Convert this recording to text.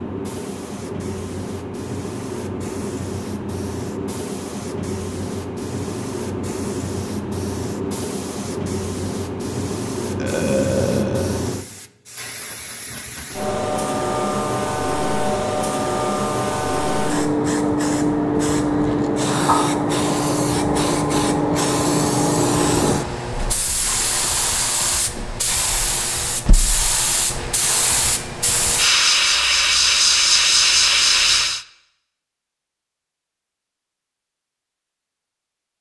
(no speech)